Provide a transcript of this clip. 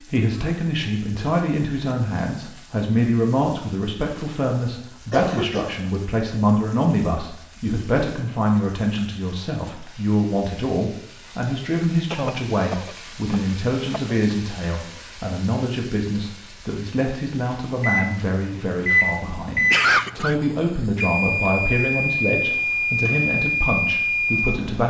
He has taken the sheep entirely into his own hands, has merely remarked with a respectful firmness, "That instruction would place them under an omnibus. You had better confine your attention to yourself. You'll want it all," and has driven his charge away with an intelligence of ears and tail, and a knowledge of business that has left his lout of a man very, very far behind. Toby opened the drama by appearing on his ledge, and to him entered Punch, who put a tobacco